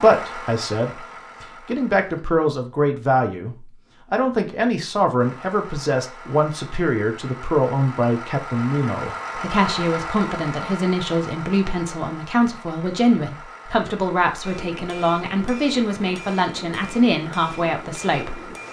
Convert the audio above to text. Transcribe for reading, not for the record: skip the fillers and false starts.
But, I said, getting back to pearls of great value, I don't think any sovereign ever possessed one superior to the pearl owned by Captain Nemo. The cashier was confident that his initials in blue pencil on the counterfoil were genuine. Comfortable wraps were taken along, and provision was made for luncheon at an inn halfway up the slope.